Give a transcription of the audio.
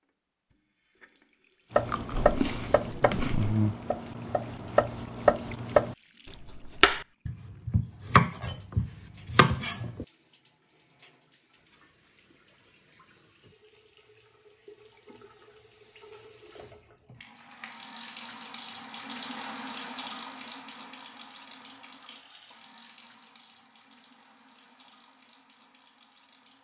Mhm.